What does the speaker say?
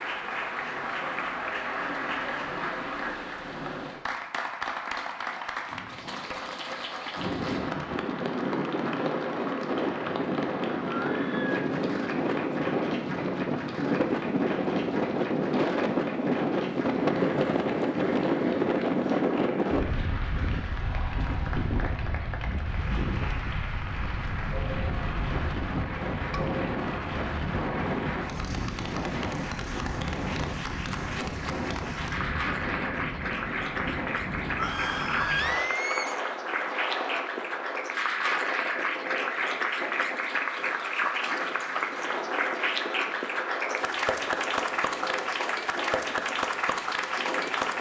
(no speech)